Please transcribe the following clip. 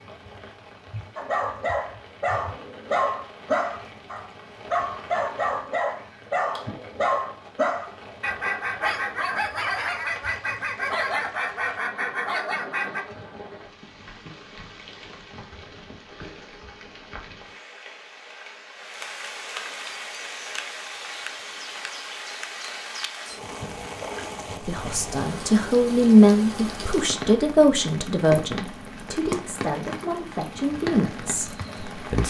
The hostile to holy men who pushed their devotion to the Virgin to the extent of manufacturing demons.